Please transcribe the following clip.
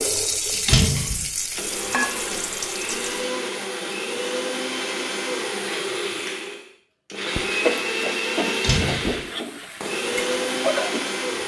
(no speech)